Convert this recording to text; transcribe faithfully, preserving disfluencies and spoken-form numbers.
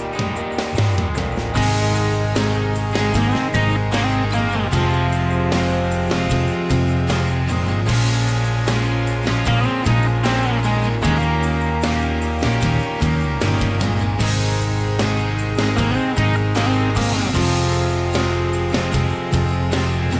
(no speech)